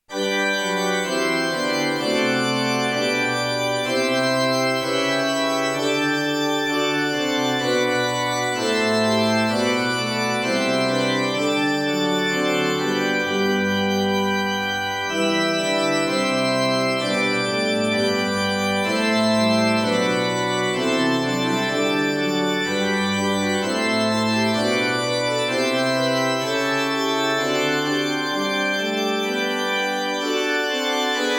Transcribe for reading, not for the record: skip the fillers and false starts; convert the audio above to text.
(no speech)